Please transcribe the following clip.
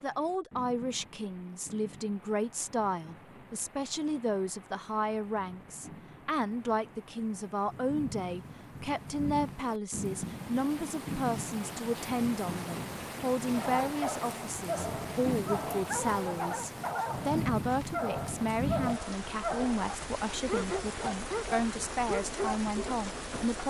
The old Irish kings lived in great style, especially those of the higher ranks, and, like the kings of our own day, kept in their palaces numbers of persons to attend on them, holding various offices, all with good salaries. Then Alberta Wicks, Mary Hampton and Catherine West were ushered into the tent, growing despair as time went on, and the